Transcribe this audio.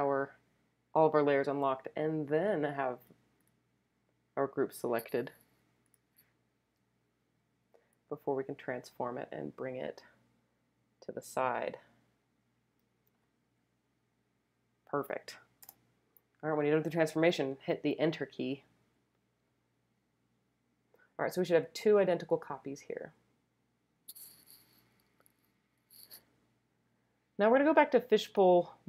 all of our layers unlocked and then have our group selected before we can transform it and bring it to the side. Perfect. All right, when you're done with the transformation, hit the Enter key. All right, so we should have 2 identical copies here. Now we're going to go back to Fishbowl